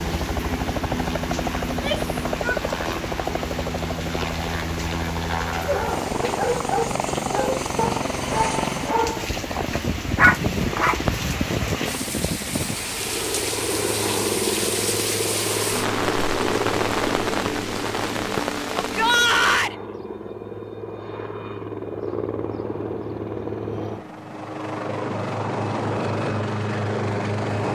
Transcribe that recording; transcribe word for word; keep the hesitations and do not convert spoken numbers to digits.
(no speech)